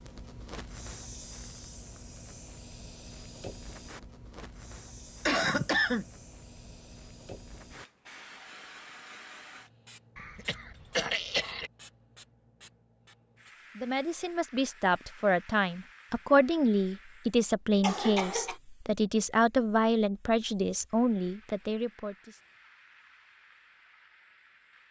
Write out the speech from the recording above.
The medicine must be stopped for a time. Accordingly, it is a plain case that it is out of violent prejudice only that they report this.